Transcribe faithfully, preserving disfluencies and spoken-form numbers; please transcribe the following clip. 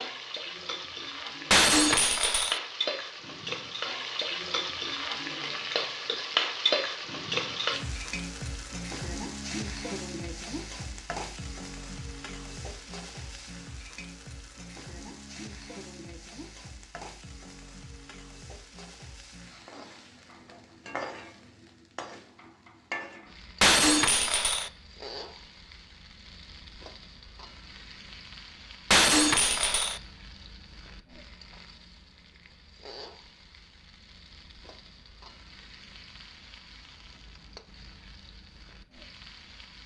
(no speech)